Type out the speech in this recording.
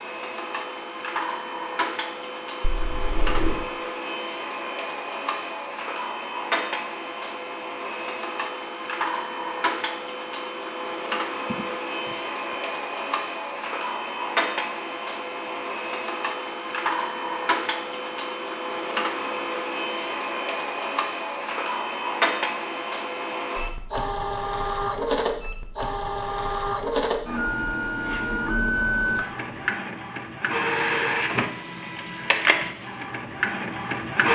(no speech)